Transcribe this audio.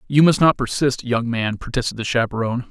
"You must not persist, young man," protested the chaperone.